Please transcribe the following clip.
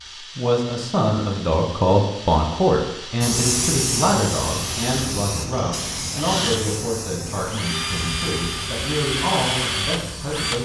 was a son of a dog called Boncourt, and it is to this latter dog, and Rough, and also the aforesaid Tartan and King too, that nearly all of the best present